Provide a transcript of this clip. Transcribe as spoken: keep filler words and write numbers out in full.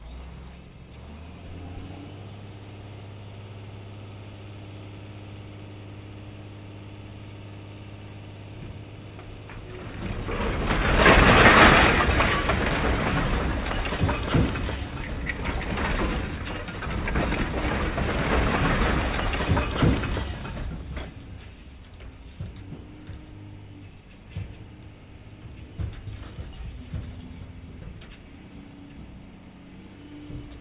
(no speech)